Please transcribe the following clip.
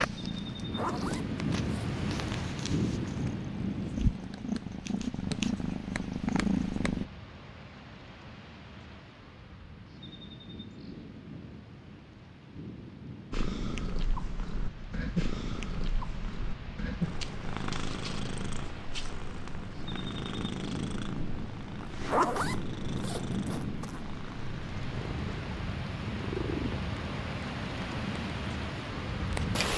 (no speech)